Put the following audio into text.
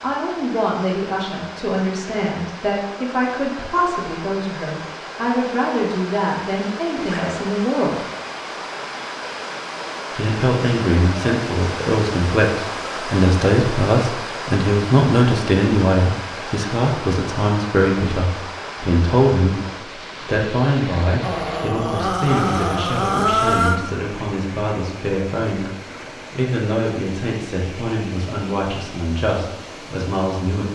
I only want Lady Ushant to understand that if I could possibly go to her, I would rather do that than anything else in the world. He had felt angry and resentful of the Earl's neglect, and as days passed, and he was not noticed in any way, his heart was at times very bitter. Ben told him that by and by he would perceive that a shadow of shame stood upon his father's fair fame, even though the attempt set upon him was unrighteous and unjust, as Miles knew it.